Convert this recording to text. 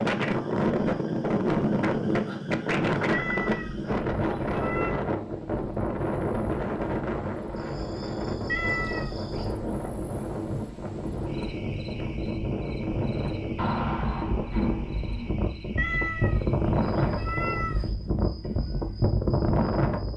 (no speech)